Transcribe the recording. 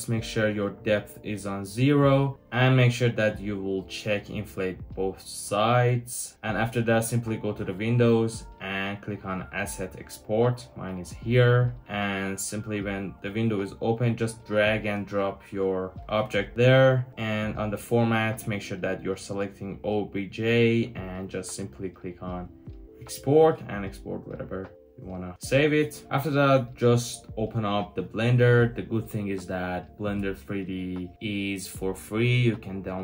make sure your depth is on 0 and make sure that you will check inflate both sides. And after that, simply go to the windows and click on asset export. Mine is here, and simply when the window is open, just drag and drop your object there, and on the format make sure that you're selecting OBJ and just simply click on export and export wherever you want to save it. After that, just open up the Blender. The good thing is that Blender 3D is for free. You can download